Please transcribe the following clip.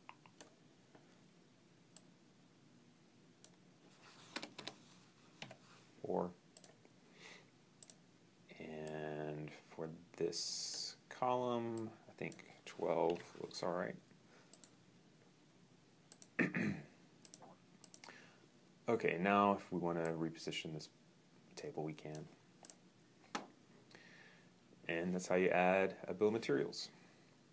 And for this column, I think 12 looks all right. Okay, now if we want to reposition this table, we can. And that's how you add a bill of materials.